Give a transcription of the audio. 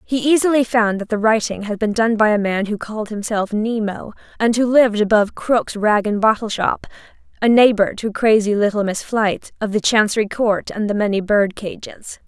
He easily found that the writing had been done by a man who called himself Nemo, and who lived above Crook's rag and bottle shop, a neighbour to crazy little Miss Flite of the Chancery Court and the many bird cages.